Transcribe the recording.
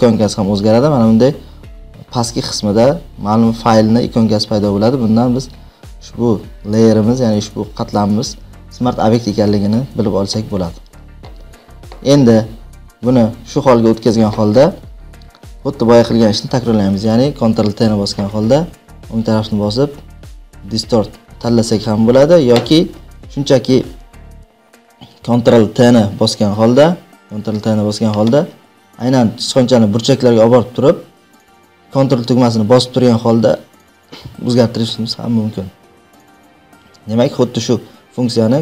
ikonkasi ham o'zgaradi. Mana bunday pastki qismida ma'lum faylni ikonkasi paydo bo'ladi. Bundan biz ushbu layerimiz, ya'ni ushbu qatlamimiz smart obyekt ekanligini bilib olsak bo'ladi. Endi buni shu holga o'tkazgan holda xuddi boya qilgan ishni takrorlaymiz. Ya'ni Ctrl T ni bosgan holda o'ng tarafni bosib distort tanlasak ham bo'ladi yoki shunchaki Ctrl T ni bosgan holda aynan sichqonchani burchaklarga olib borib turib Ctrl tugmasini bosib turgan holda o'zgartirishimiz ham mumkin. Demak, xuddi shu funksiyani